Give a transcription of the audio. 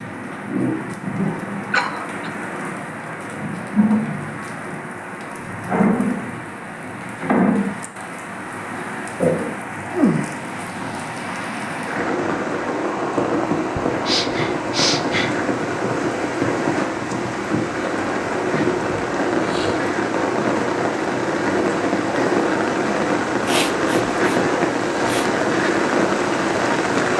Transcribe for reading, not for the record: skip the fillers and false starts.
(no speech)